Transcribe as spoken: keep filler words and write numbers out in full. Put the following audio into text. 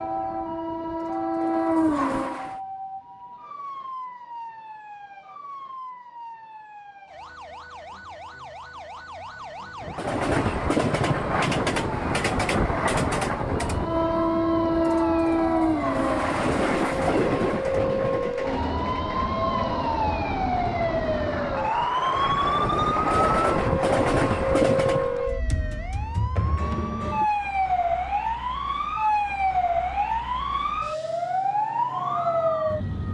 (no speech)